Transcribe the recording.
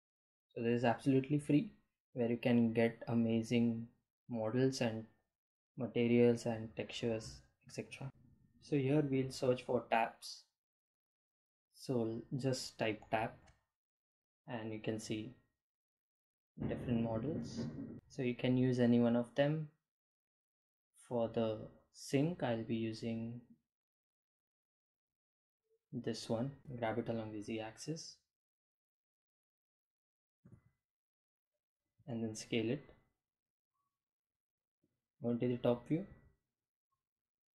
So this is absolutely free, where you can get amazing models and materials and textures, etc. So here we'll search for tabs. So just type tab and you can see different models. So you can use any one of them. For the sync, I'll be using this one, grab it along the z-axis and then scale it. Go into the top view